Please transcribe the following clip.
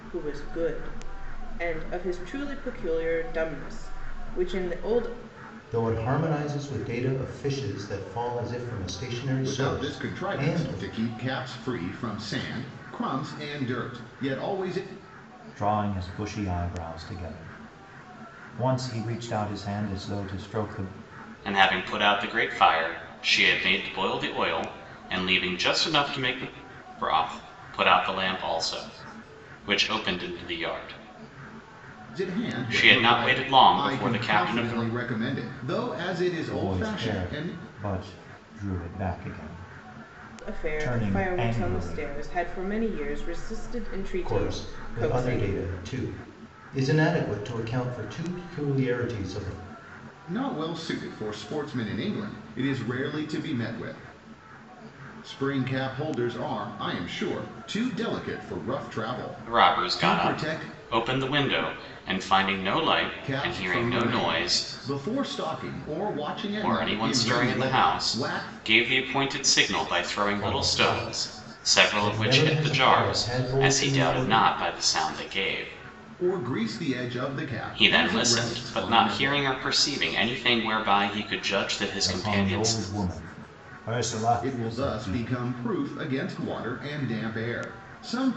who was good, and of his truly peculiar dumbness, which in the old... Though it harmonizes with data of fishes that fall as if from a stationary source. Without this contrivance to keep caps free from sand, crumbs, and dirt, yet always... Drawing his bushy eyebrows together. Once he reached out his hand as though to stroke the... And having put out the great fire, she had made boil the oil, and leaving just enough to make the broth, put out the lamp also, which opened into the yard. She had not waited long before the captain of the... recommended, though as it is old-fashioned and... But drew it back again. Affair of fireworks on the stairs had for many years resisted entreaties. Of course, with other data, too, is inadequate to account for two peculiarities of the... Not well suited for sportsmen in England, it is rarely to be met with. Spring cap holders are, I am sure, too delicate for rough travel. The robbers got up, opened the window, and finding no light and hearing no noise, before stalking or watching or anyone stirring in the house, gave the appointed signal by throwing little stones, several of which hit the jars, as he doubted not by the sound they gave. Or grease the edge of the cap. He then listened, but not hearing or perceiving anything whereby he could judge that his companions... It will thus become proof against water and damp air. Some